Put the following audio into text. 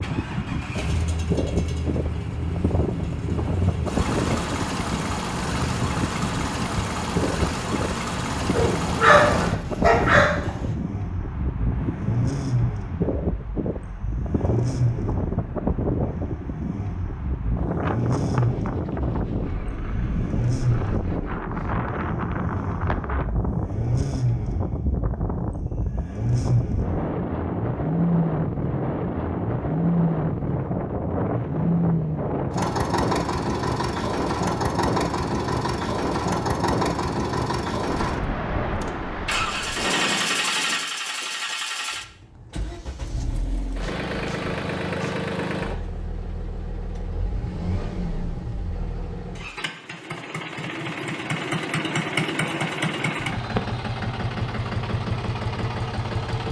(no speech)